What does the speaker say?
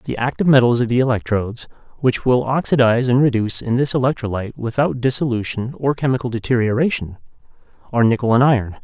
The active metals of the electrodes, which will oxidize and reduce in this electrolyte without dissolution or chemical deterioration, are nickel and iron.